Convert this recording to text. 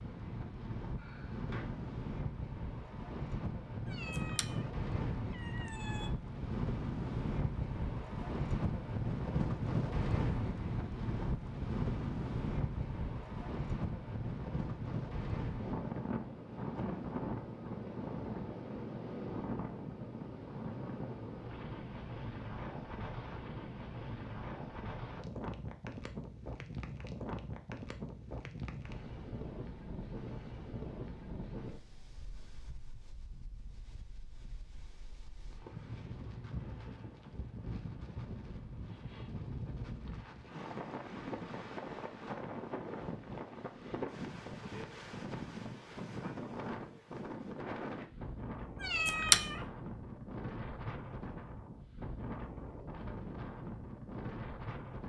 (no speech)